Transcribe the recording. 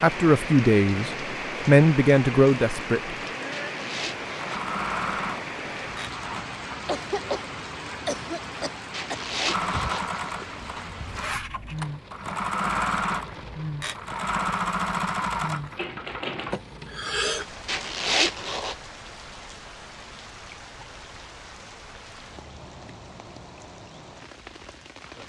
After a few days, men began to grow desperate.